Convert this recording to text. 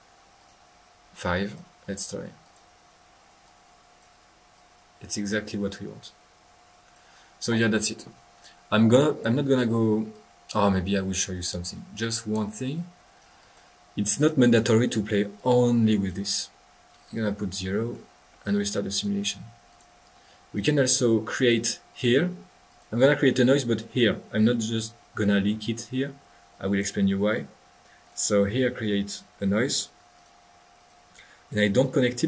5. Let's try. It's exactly what we want. So yeah, that's it. I'm not gonna go. Oh, maybe I will show you something. Just one thing. It's not mandatory to play only with this. I'm gonna put 0 and restart the simulation. We can also create here. I'm gonna create a noise, but here. I'm not just gonna link it here. I will explain you why. So here, create a noise, and I don't connect it